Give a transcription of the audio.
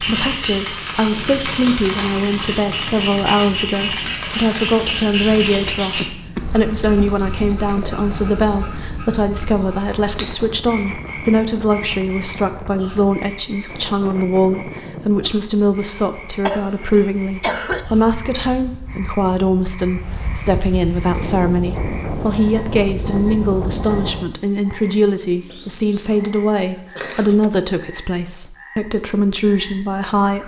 The fact is, I was so sleepy when I went to bed several hours ago that I forgot to turn the radiator off, and it was only when I came down to answer the bell that I discovered I had left it switched on. The note of luxury was struck by the Zorn etchings which hung on the wall, and which Mr. Milburgh stopped to regard approvingly. "A mask at home?" inquired Ormiston, stepping in without ceremony. While he yet gazed in mingled astonishment and incredulity, the scene faded away, and another took its place, protected from intrusion by a high,